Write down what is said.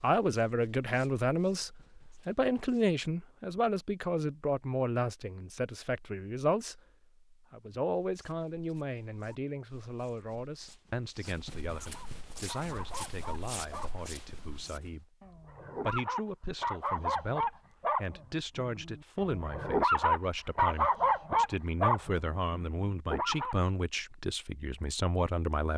I was ever a good hand with animals, and by inclination, as well as because it brought more lasting and satisfactory results, I was always kind and humane in my dealings with the lower orders. Danced against the elephant, desirous to take alive the haughty Tipu Sahib. But he drew a pistol from his belt and discharged it full in my face as I rushed upon him, which did me no further harm than wound my cheekbone, which disfigures me somewhat under my left